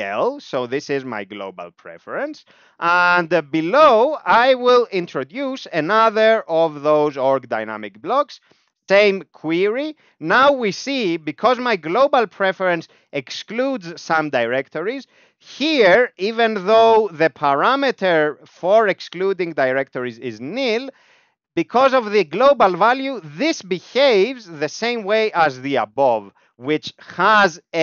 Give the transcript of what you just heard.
L. So this is my global preference. And below, I will introduce another of those org dynamic blocks. Same query. Now we see, because my global preference excludes some directories, here, even though the parameter for excluding directories is nil, because of the global value, this behaves the same way as the above, which has